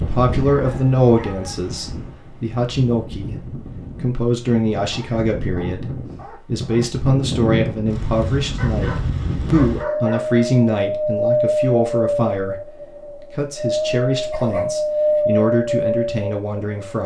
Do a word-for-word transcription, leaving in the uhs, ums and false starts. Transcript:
Popular of the No dances, the Hachinoki, composed during the Ashikaga period, is based upon the story of an impoverished knight who, on a freezing night and lack of fuel for a fire, cuts his cherished plants in order to entertain a wandering friar.